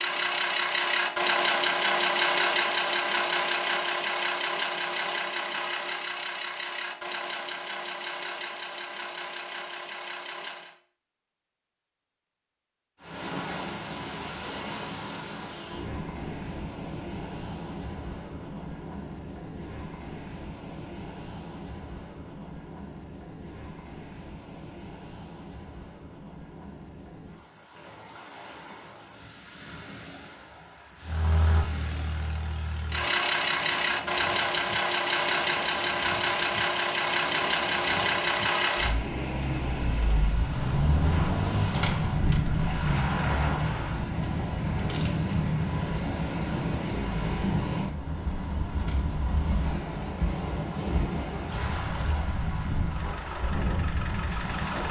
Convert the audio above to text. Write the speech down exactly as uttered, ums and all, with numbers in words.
(no speech)